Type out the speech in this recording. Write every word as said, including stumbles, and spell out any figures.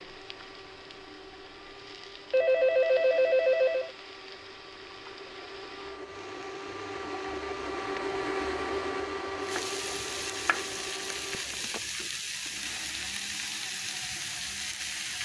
(no speech)